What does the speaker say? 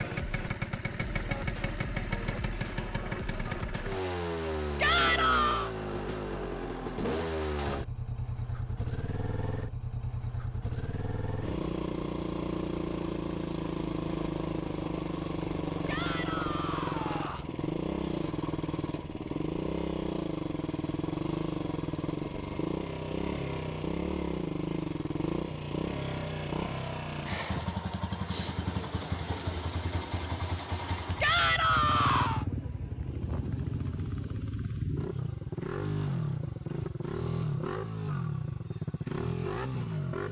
(no speech)